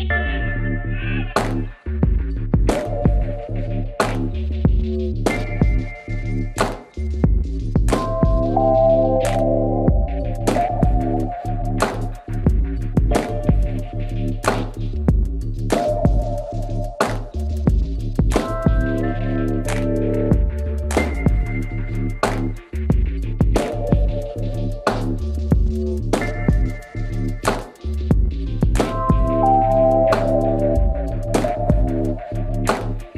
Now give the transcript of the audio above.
(no speech)